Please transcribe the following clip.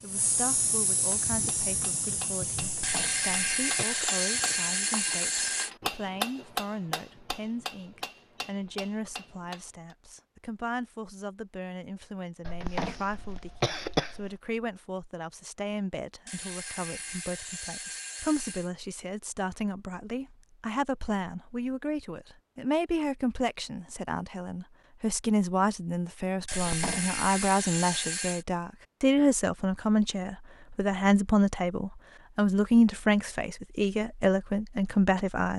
It was stuffed full with all kinds of paper of good quality, fancy, all colours, sizes and shapes, plain, foreign note, pens, ink, and a generous supply of stamps. The combined forces of the burn and influenza made me a trifle dicky, so a decree went forth that I was to stay in bed until recovered from both complaints. "Come, Sybylla," she said, starting up brightly. "I have a plan. Will you agree to it?" "It may be her complexion," said Aunt Helen. "Her skin is whiter than the fairest blonde, and her eyebrows and lashes very dark." She seated herself on a common chair, with her hands upon the table, and was looking into Frank's face with eager, eloquent, and combative eyes.